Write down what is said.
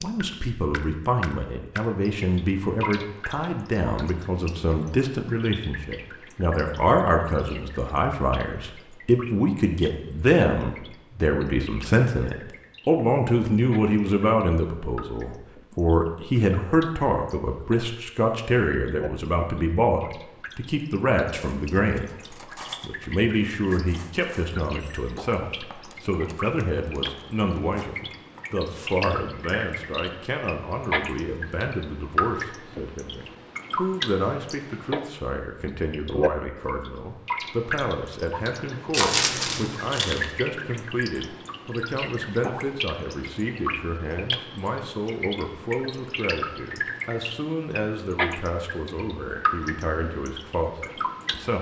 Why must people of refinement and elevation be forever tied down because of some distant relationship? Now there are our cousins, the high flyers. If we could get them, there would be some sense in it. Old Longtooth knew what he was about in the proposal, for he had heard talk of a brisk Scotch terrier that was about to be bought to keep the rats from the grain. But you may be sure he kept this knowledge to himself, so that Featherhead was none the wiser. "Thus far advanced, I cannot honorably abandon the divorce," said Henry. "Prove that I speak the truth, sire," continued the wily cardinal. "The palace at Hampton Court, which I have just completed, for the countless benefits I have received at your hands, my soul overflows with gratitude." As soon as the repast was over, he retired to his closet. "So,